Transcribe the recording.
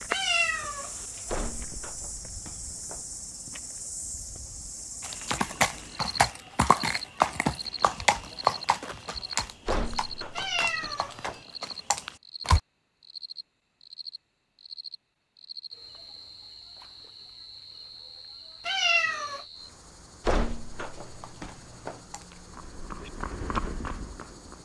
(no speech)